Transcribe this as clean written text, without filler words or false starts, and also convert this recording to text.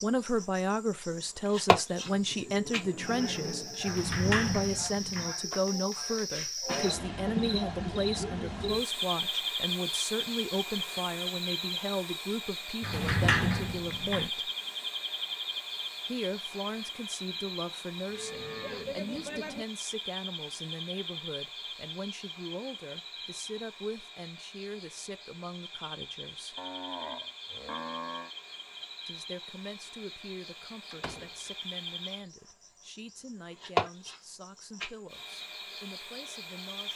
One of her biographers tells us that when she entered the trenches, she was warned by a sentinel to go no further, because the enemy had the place under close watch and would certainly open fire when they beheld a group of people at that particular point. Here, Florence conceived a love for nursing, and used to tend sick animals in the neighborhood, and when she grew older, to sit up with and cheer the sick among the cottagers. As there commenced to appear the comforts that sick men demanded, sheets and nightgowns, socks and pillows. In the place of the nausea